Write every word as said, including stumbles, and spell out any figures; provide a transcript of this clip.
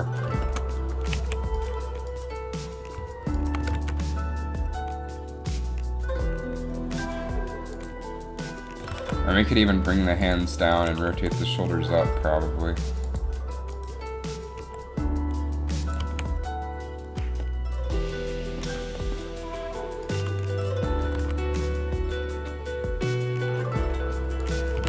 And we could even bring the hands down and rotate the shoulders up, probably.